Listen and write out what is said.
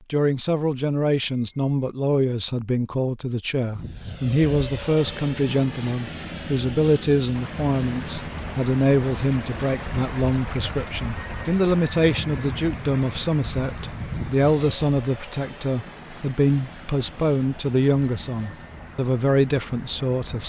During several generations none but lawyers had been called to the chair, and he was the first country gentleman whose abilities and acquirements had enabled him to break that long prescription. In the limitation of the Dukedom of Somerset, the elder son of the Protector had been postponed to the younger son, of a very different sort of